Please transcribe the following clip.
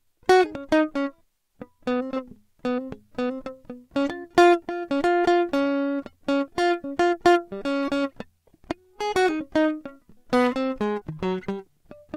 (no speech)